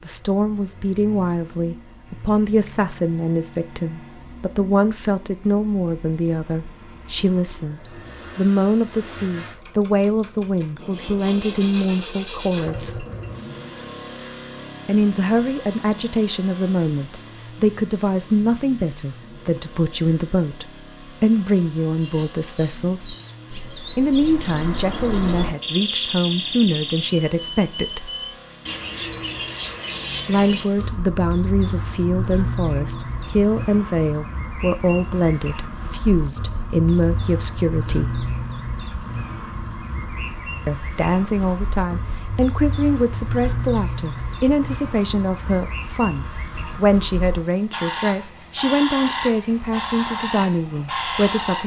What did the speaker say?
The storm was beating wildly upon the assassin and his victim, but the one felt it no more than the other. She listened. The moan of the sea, the wail of the wind, were blended in mournful chorus, and in the hurry and agitation of the moment they could devise nothing better than to put you in the boat, and bring you on board this vessel. In the meantime, Jacquelina had reached home sooner than she had expected. Landward, the boundaries of field and forest, hill and vale, were all blended, fused in murky obscurity, dancing all the time, and quivering with suppressed laughter in anticipation of her fun. When she had arranged her dress, she went downstairs and passed into the dining room, where the supper